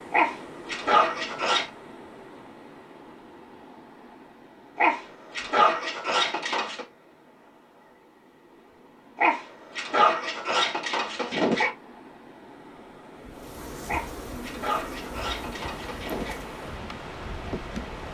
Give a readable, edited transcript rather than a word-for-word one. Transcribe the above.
(no speech)